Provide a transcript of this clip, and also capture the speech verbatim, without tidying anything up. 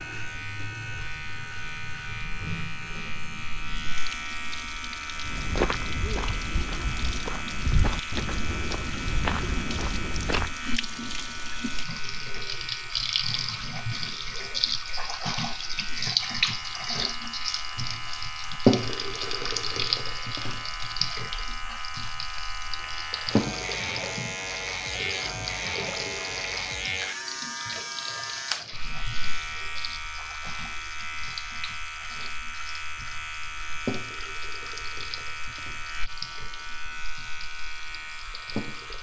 (no speech)